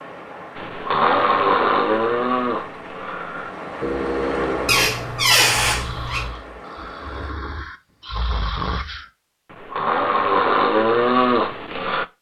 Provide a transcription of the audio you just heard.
(no speech)